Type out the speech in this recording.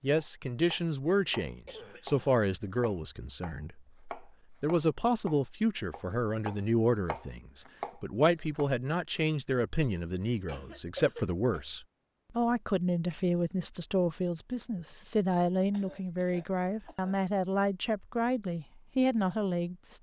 Yes, conditions were changed, so far as the girl was concerned. There was a possible future for her under the new order of things, but white people had not changed their opinion of the Negroes, except for the worse. "Oh, I couldn't interfere with Mr. Storefield's business," said Aileen, looking very grave. "I met Adelaide chap gravely. He had not a leg